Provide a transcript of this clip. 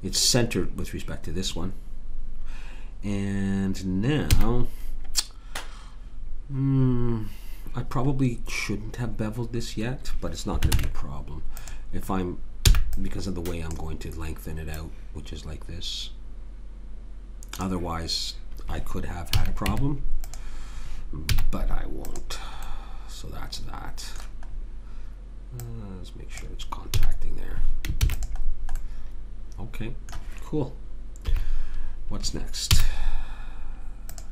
it's centered with respect to this one. And now, I probably shouldn't have beveled this yet, but it's not going to be a problem because of the way I'm going to lengthen it out, which is like this. Otherwise, I could have had a problem, but I won't. So that's that. Let's make sure it's contacting there. Okay, cool. What's next?